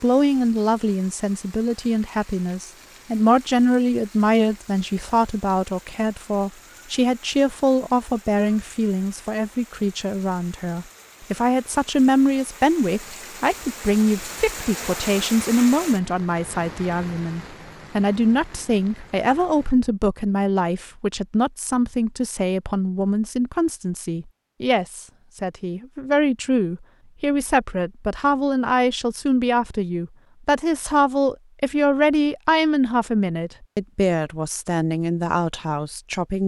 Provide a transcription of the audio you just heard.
glowing and lovely in sensibility and happiness, and more generally admired than she thought about or cared for, she had cheerful or forbearing feelings for every creature around her. If I had such a memory as Benwick, I could bring you 50 quotations in a moment on my side the argument. And I do not think I ever opened a book in my life which had not something to say upon woman's inconstancy. Yes, said he, very true. Here we separate, but Harville and I shall soon be after you. That is, Harville, if you are ready, I am in half a minute. Beard was standing in the outhouse, chopping